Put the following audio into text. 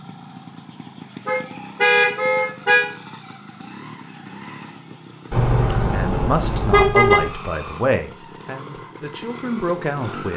and must not alight by the way. And the children broke out with